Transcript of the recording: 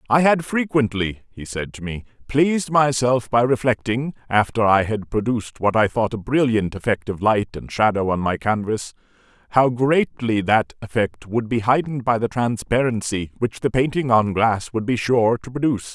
I had frequently, he said to me, pleased myself by reflecting, after I had produced what I thought a brilliant effect of light and shadow on my canvas, how greatly that effect would be heightened by the transparency which the painting on glass would be sure to produce.